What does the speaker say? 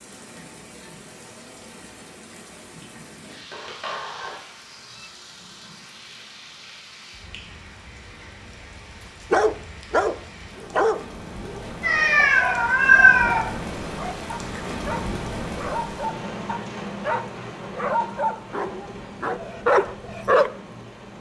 (no speech)